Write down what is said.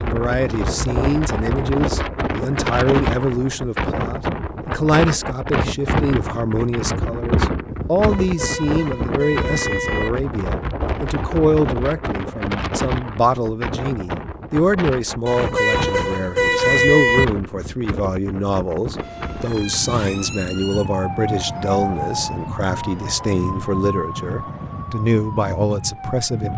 variety of scenes and images, the untiring evolution of plot, the kaleidoscopic shifting of harmonious colors, all these seem of the very essence of Arabia, and to coil directly from some bottle of a genie. The ordinary small collection of rarities has no room for 3-volume novels, those signs manual of our British dullness and crafty disdain for literature, denuded by all its oppressive